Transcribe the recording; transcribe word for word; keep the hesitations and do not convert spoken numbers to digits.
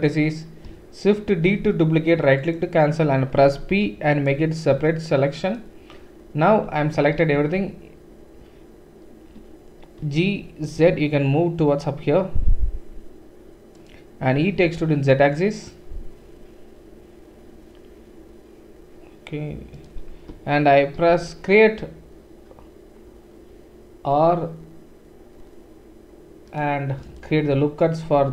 is shift D to duplicate, right click to cancel and press P and make it separate selection. Now I am selected everything. G, Z you can move towards up here, and E to extrude in Z axis. Okay, and I press create R and create the loop cuts for